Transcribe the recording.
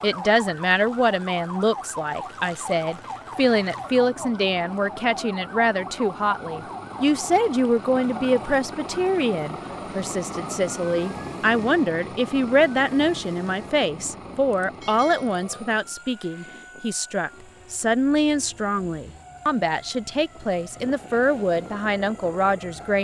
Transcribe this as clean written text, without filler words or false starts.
It doesn't matter what a man looks like, I said, feeling that Felix and Dan were catching it rather too hotly. You said you were going to be a Presbyterian, persisted Cicely. I wondered if he read that notion in my face, for, all at once without speaking, he struck, suddenly and strongly. Combat should take place in the fir wood behind Uncle Roger's grain